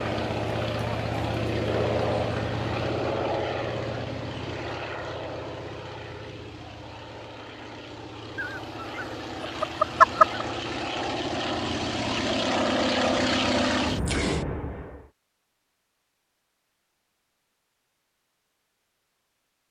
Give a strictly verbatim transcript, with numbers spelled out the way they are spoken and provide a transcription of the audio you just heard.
(no speech)